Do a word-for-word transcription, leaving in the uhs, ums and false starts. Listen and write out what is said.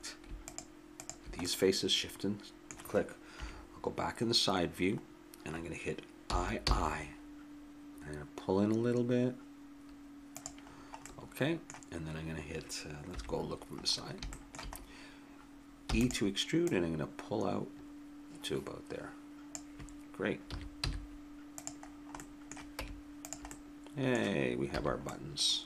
these faces, shift and click. I'll go back in the side view, and I'm going to hit I, I. I'm going to pull in a little bit. Okay, and then I'm going to hit, uh, let's go look from the side. E to extrude, and I'm going to pull out to about there. Great. Hey, we have our buttons.